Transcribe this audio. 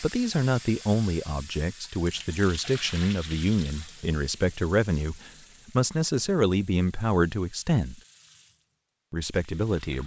But these are not the only objects to which the jurisdiction of the Union, in respect to revenue, must necessarily be empowered to extend. Respectability